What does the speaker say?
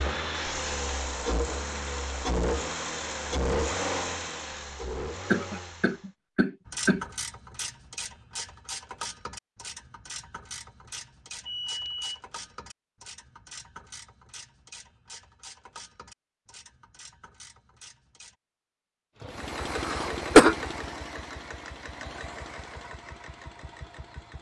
(no speech)